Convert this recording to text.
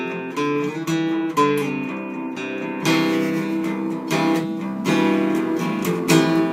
(no speech)